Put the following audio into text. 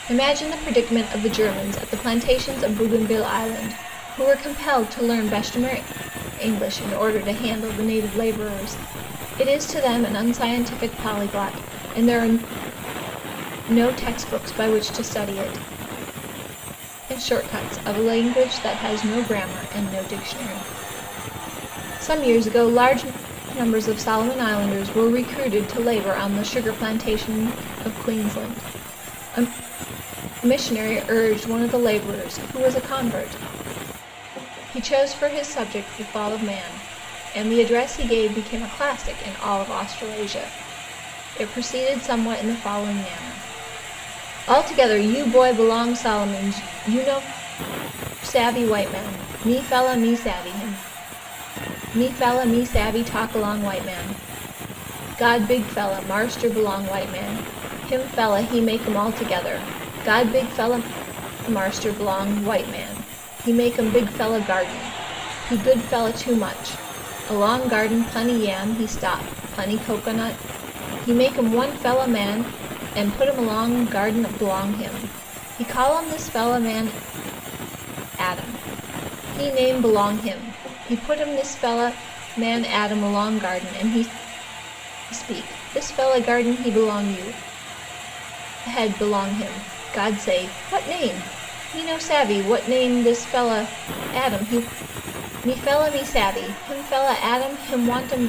Imagine the predicament of the Germans at the plantations of Bougainville Island, who were compelled to learn Bessemer English in order to handle the native laborers. It is to them an unscientific polyglot, and there are no textbooks by which to study it, and shortcuts of a language that has no grammar and no dictionary. Some years ago, large numbers of Solomon Islanders were recruited to labor on the sugar plantation of Queensland. A missionary urged one of the laborers, who was a convert. He chose for his subject the fall of man, and the address he gave became a classic in all of Australasia. It proceeded somewhat in the following manner. Altogether, you boy belong Solomons, you know savvy white man. Me fella, me savvy him. Me fella, me savvy talk along white man. God big fella, marster belong white man. Him fella, he make 'em all together. God big fella, marster belong white man. He make 'em big fella garden. He good fella too much. Along garden plenty yam, he stop. Plenty coconut. He make 'em one fella man, and put 'em along garden belong him. He call 'em this fella man Adam. He name belong him. He put 'em this fella man Adam along garden, and he speak. This fella garden he belong you. Head belong him. God say, what name? He no savvy. What name this fella Adam? Me fella me savvy. Him fella Adam, him want 'em